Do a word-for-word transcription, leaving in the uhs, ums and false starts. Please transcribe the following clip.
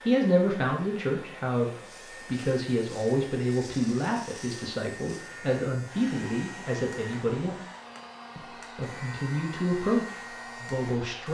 He has never founded a church, however, because he has always been able to laugh at his disciples as unfeelingly as at anybody else, but continue to approach Bobo straight.